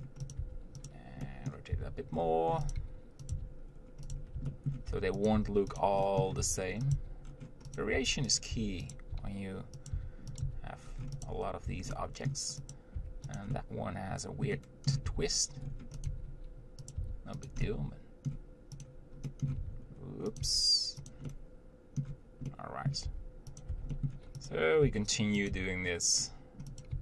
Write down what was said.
And rotate it a bit more, so they won't look all the same. Variation is key when you have a lot of these objects. And that one has a weird twist. No big deal, but oops. Alright. So we continue doing this